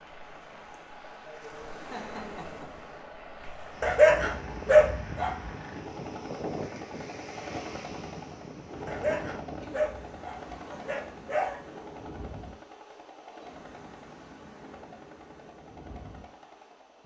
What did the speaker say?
(no speech)